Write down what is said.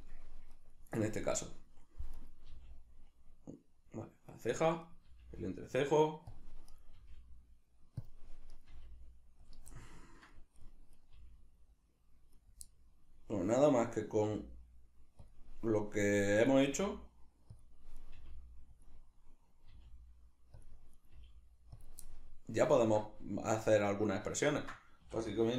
En este caso. Vale, la ceja, el entrecejo. Pues nada más que con lo que hemos hecho. Ya podemos hacer algunas expresiones. Básicamente.